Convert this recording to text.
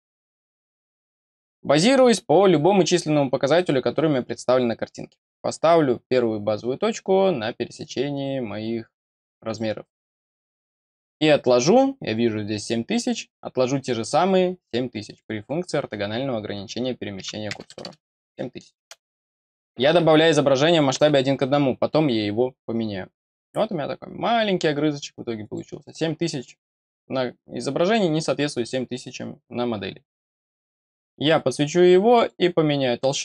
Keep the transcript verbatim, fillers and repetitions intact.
Базируюсь по любому численному показателю, который мне представлен на картинке. Поставлю первую базовую точку на пересечении моих размеров. И отложу, я вижу здесь семь тысяч, отложу те же самые семь тысяч при функции ортогонального ограничения перемещения курсора. семь тысяч. Я добавляю изображение в масштабе один к одному, потом я его поменяю. Вот у меня такой маленький огрызочек в итоге получился. семь тысяч на изображении не соответствует семь тысячам на модели. Я подсвечу его и поменяю толщину.